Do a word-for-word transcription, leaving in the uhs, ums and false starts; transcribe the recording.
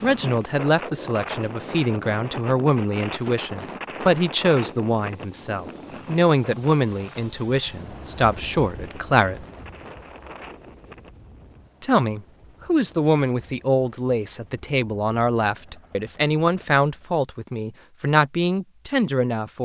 Reginald had left the selection of a feeding ground to her womanly intuition, but he chose the wine himself, knowing that womanly intuition stops short at claret. "Tell me, who is the woman with the old lace at the table on our left? If anyone found fault with me for not being tender enough,